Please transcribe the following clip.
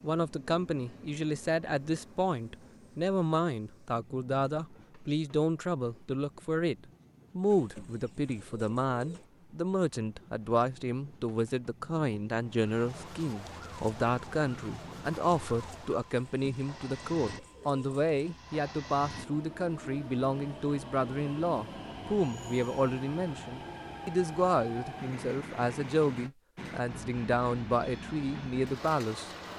One of the company usually said at this point, "Never mind, Thakur Dada, please don't trouble to look for it." Moved with a pity for the man, the merchant advised him to visit the kind and generous king of that country and offered to accompany him to the court. On the way, he had to pass through the country belonging to his brother-in-law, whom we have already mentioned. He disguised himself as a jogi and sitting down by a tree near the palace,